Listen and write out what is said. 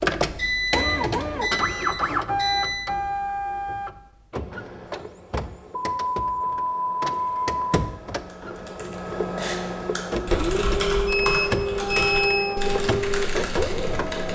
(no speech)